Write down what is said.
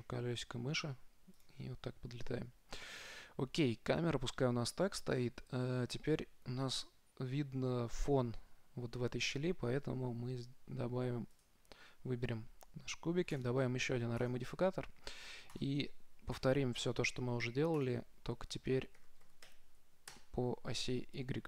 колесико мыши и вот так подлетаем. Окей, камера, пускай у нас так стоит. Теперь у нас видно фон вот в этой щели, поэтому мы добавим, выберем наши кубики, добавим еще один array-модификатор и повторим все то, что мы уже делали, только теперь по оси Y.